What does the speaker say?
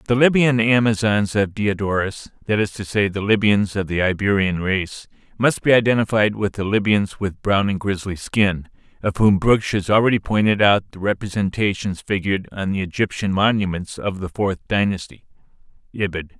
The Libyan Amazons of Diodorus, that is to say the Libyans of the Iberian race, must be identified with the Libyans with brown and grizzly skin, of whom Brugsch has already pointed out the representations figured on the Egyptian monuments of the 4th dynasty. Ibid.